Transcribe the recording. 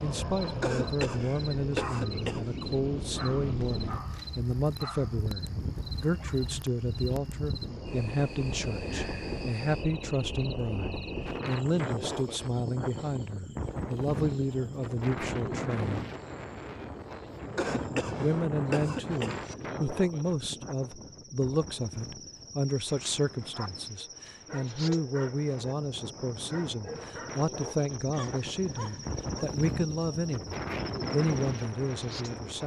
In spite, however, of Norman and his family on a cold, snowy morning in the month of February, Gertrude stood at the altar in Hampton Church, a happy, trusting bride, and Linda stood smiling behind her, the lovely leader of the nuptial train. Women and men, too, who think most of the looks of it under such circumstances, and who, were we as honest as poor Susan, ought to thank God as she did, that we can love anyone that is, of the other sex.